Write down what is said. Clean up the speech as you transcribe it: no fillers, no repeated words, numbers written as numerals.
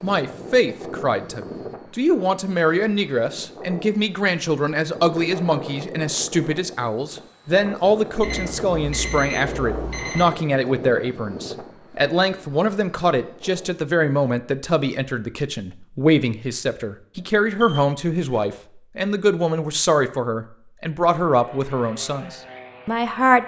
"My faith!" cried Tubby, "do you want to marry a negress, and give me grandchildren as ugly as monkeys and as stupid as owls?" Then all the cooks and scullions sprang after it, knocking at it with their aprons. At length one of them caught it just at the very moment that Tubby entered the kitchen, waving his scepter. He carried her home to his wife, and the good woman was sorry for her, and brought her up with her own sons. "My heart